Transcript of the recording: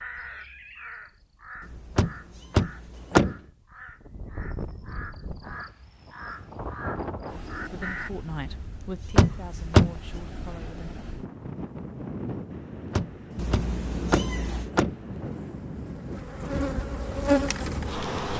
Within a fortnight, with 10,000 more sure to follow within a